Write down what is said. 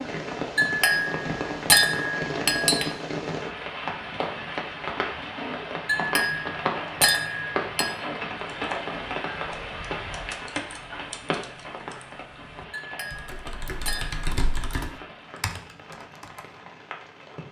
(no speech)